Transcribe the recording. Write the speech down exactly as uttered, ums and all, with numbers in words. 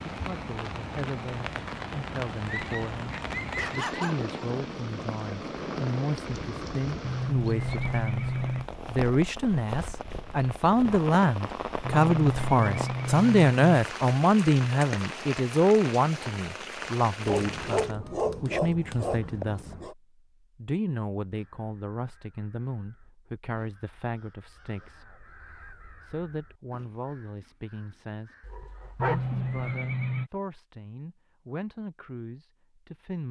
Michael was ahead of them and held them before him. The tears rolled from his eyes and moistened his thin and wasted hands. They reached an ass and found the land covered with forest. Sunday on earth or Monday in heaven, it is all one to me, laughed the woodcutter, which may be translated thus. Do you know what they call the rustic in the moon, who carries the faggot of sticks? So that one vulgarly speaking says, and his brother Thorstein went on a cruise to Finnmark.